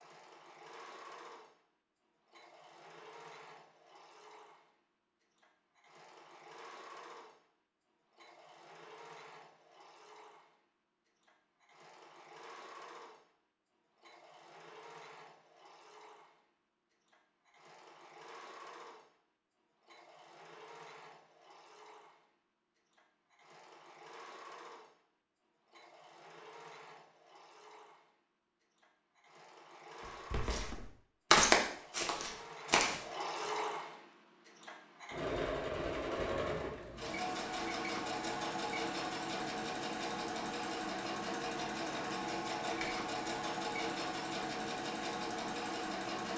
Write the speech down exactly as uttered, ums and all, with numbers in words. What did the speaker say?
(no speech)